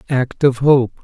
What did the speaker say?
act of hope.